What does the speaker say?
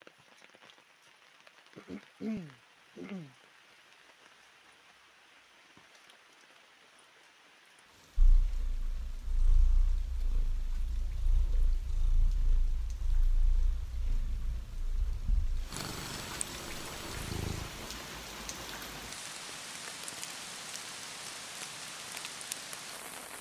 (no speech)